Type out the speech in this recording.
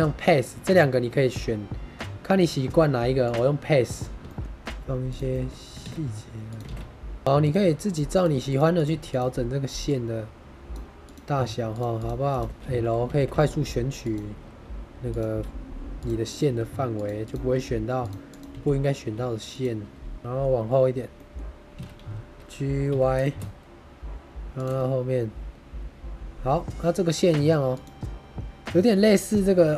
像 pass 这2个你可以选，看你习惯哪一个。我用 pass， 放一些细节。好，你可以自己照你喜欢的去调整这个线的大小哈，好不好 ？L 可以快速选取那个你的线的范围，就不会选到不应该选到的线。然后往后一点 ，GY， 然后到后面。好，那这个线一样哦，有点类似这个